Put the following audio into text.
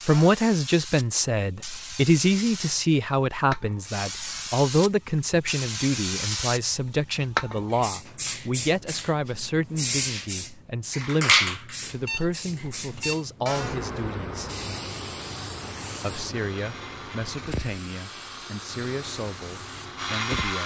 From what has just been said, it is easy to see how it happens that, although the conception of duty implies subjection to the law, we yet ascribe a certain dignity and sublimity to the person who fulfills all his duties. Of Syria, Mesopotamia, and Syria Sobal, and Libya,